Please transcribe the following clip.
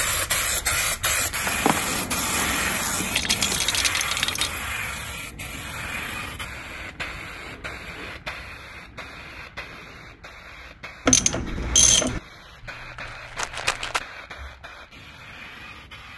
(no speech)